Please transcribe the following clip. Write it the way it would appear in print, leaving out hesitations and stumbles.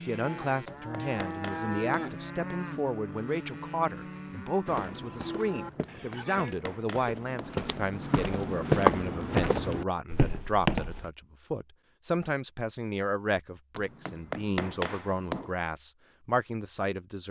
She had unclasped her hand and was in the act of stepping forward when Rachel caught her in both arms with a scream that resounded over the wide landscape, sometimes getting over a fragment of a fence so rotten that it dropped at a touch of a foot, sometimes passing near a wreck of bricks and beams overgrown with grass, marking the site of deserted